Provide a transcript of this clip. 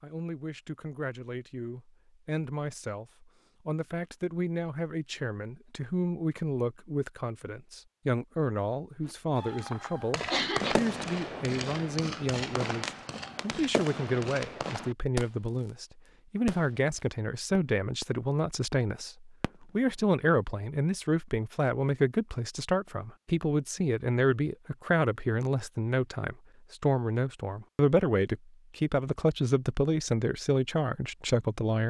I only wish to congratulate you and myself on the fact that we now have a chairman to whom we can look with confidence. Young Ernal, whose father is in trouble, appears to be a rising young revolutionary. I'm pretty sure we can get away, is the opinion of the balloonist, even if our gas container is so damaged that it will not sustain us. We are still an aeroplane, and this roof being flat will make a good place to start from. People would see it, and there would be a crowd up here in less than no time, storm or no storm. A better way to keep out of the clutches of the police and their silly charge, chuckled the liar.